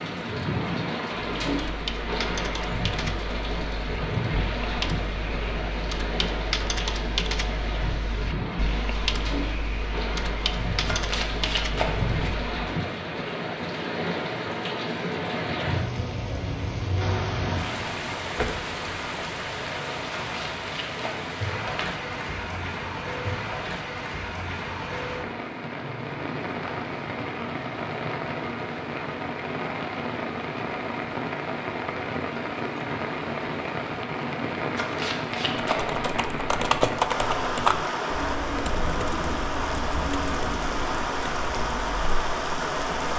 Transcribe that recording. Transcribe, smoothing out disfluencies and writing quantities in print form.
(no speech)